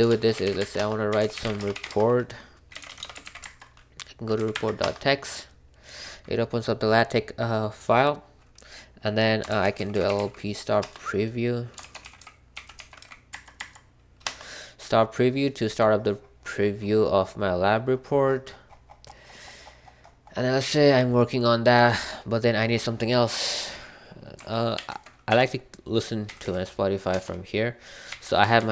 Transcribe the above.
with this is, let's say I want to write some report. I can go to report.txt. It opens up the LaTeX file, and then I can do LLP start preview to start up the preview of my lab report. And let's say I'm working on that, but then I need something else. I like to listen to my Spotify from here, so I have my